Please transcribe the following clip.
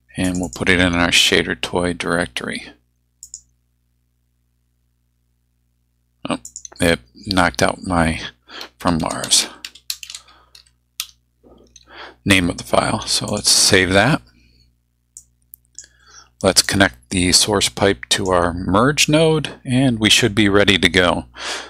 and we'll put it in our shader toy directory. Oh, it knocked out my from Mars name of the file. So let's save that. Let's connect the source pipe to our merge node, and we should be ready to go.